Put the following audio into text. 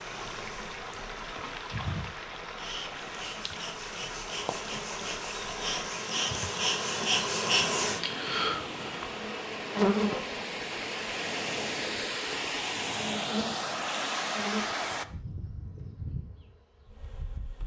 (no speech)